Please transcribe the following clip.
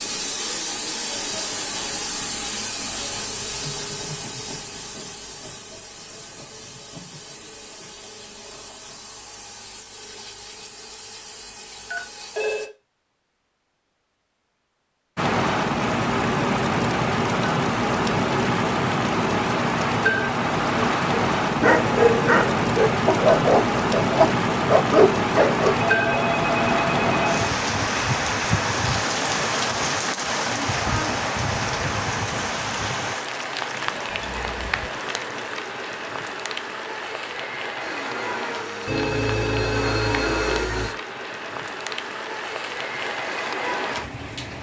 (no speech)